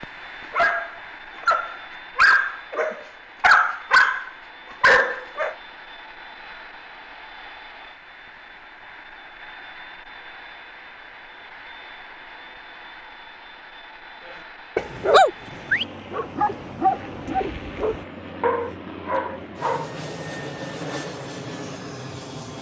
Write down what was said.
(no speech)